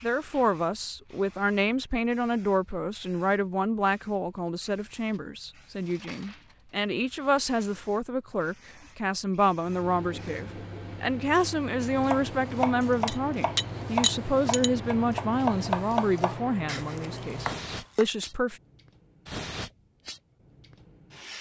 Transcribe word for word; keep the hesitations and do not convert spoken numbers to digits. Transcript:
There are four of us, with our names painted on a doorpost in right of one black hole called a set of chambers," said Eugene. "And each of us has the fourth of a clerk, Kasim Baba, in the robber's cave. And Kasim is the only respectable member of the party. Do you suppose there has been much violence and robbery beforehand among these cases? Delicious perfume."